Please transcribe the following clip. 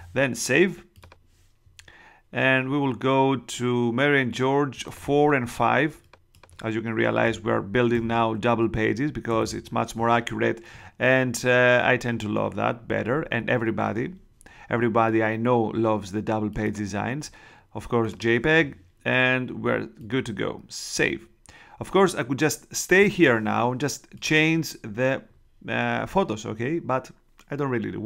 then save. And we will go to Mary and George 4 and 5. As you can realize, we are building now double pages because it's much more accurate, and I tend to love that better, and everybody I know loves the double page designs. Of course, JPEG, and we're good to go. Save. Of course, I could just stay here now and just change the photos, okay? But I don't really